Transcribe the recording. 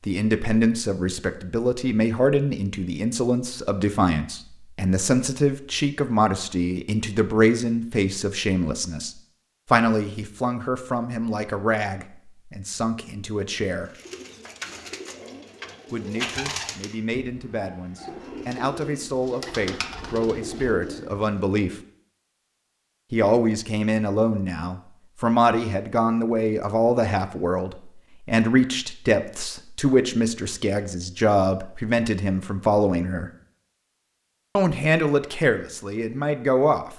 The independence of respectability may harden into the insolence of defiance, and the sensitive cheek of modesty into the brazen face of shamelessness. Finally, he flung her from him like a rag and sunk into a chair. Good natures may be made into bad ones, and out of a soul of faith grow a spirit of unbelief. He always came in alone now, for Maudie had gone the way of all the half-world, and reached depths to which Mr. Skaggs's job prevented him from following her. "Don't handle it carelessly, it might go off,"